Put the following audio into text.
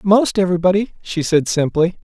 "Most everybody," she said simply.